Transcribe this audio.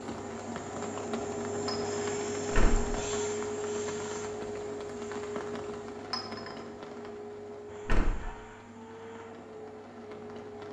(no speech)